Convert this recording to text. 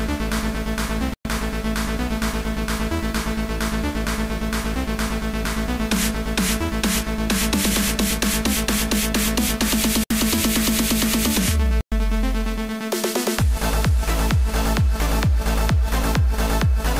(no speech)